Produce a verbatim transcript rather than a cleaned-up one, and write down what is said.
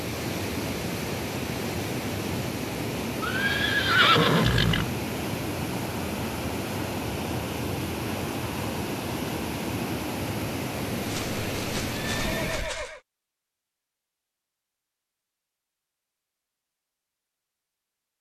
(no speech)